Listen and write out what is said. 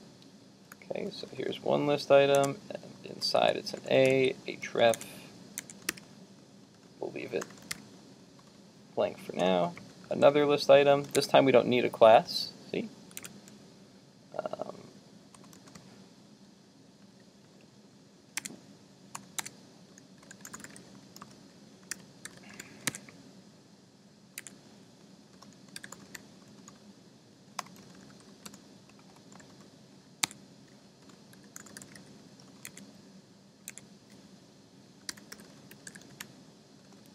Okay, so here's one list item, and inside it's an A, href. We'll leave it blank for now. Another list item. This time we don't need a class. See?